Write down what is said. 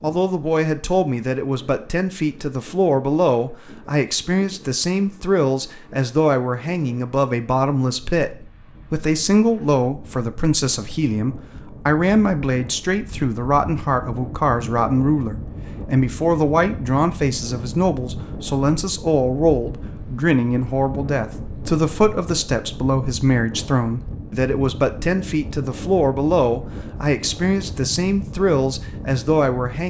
Although the boy had told me that it was but 10 feet to the floor below, I experienced the same thrills as though I were hanging above a bottomless pit. With a single "lo" for the Princess of Helium, I ran my blade straight through the rotten heart of Ukkar's rotten ruler, and before the white, drawn faces of his nobles Solensis Ol rolled, grinning in horrible death, to the foot of the steps below his marriage throne. That it was but 10 feet to the floor below, I experienced the same thrills as though I were hanging